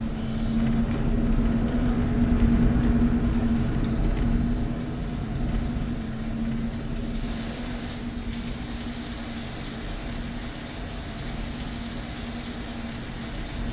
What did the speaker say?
(no speech)